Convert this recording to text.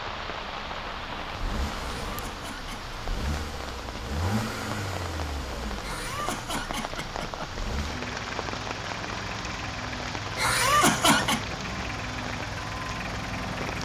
(no speech)